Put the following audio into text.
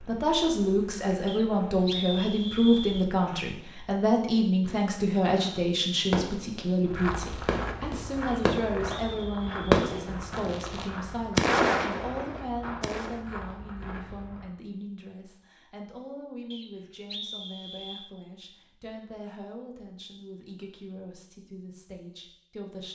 Natasha's looks, as everyone told her, had improved in the country, and that evening, thanks to her agitation, she was particularly pretty. As soon as it rose, everyone in the boxes and stalls became silent, and all the men, old and young, in uniform and evening dress, and all the women with gems on their bare flesh, turned their whole attention with eager curiosity to the stage.